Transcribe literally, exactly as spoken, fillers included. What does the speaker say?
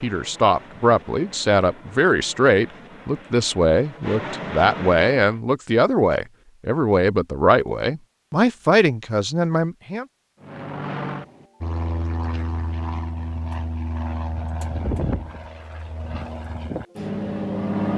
Peter stopped abruptly, sat up very straight, looked this way, looked that way, and looked the other way. Every way but the right way. My fighting cousin and my hand...